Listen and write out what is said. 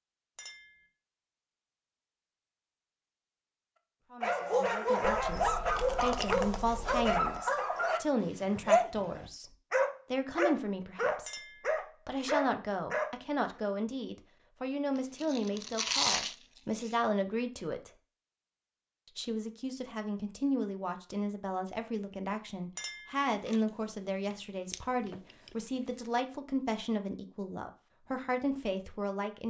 Promises and broken arches, faces and false hangings, tilnies and trap-doors. They are coming for me, perhaps. But I shall not go. I cannot go, indeed, for you know Miss Tilney may still call. Mrs. Allen agreed to it. She was accused of having continually watched in Isabella's every look and action, had, in the course of their yesterday's party, received the delightful confession of an equal love. Her heart and faith were alike